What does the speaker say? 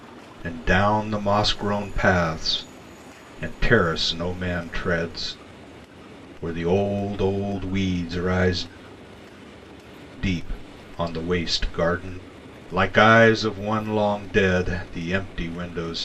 And down the moss-grown paths and terrace no man treads, where the old, old weeds rise deep on the waste garden, like eyes of one long dead, the empty windows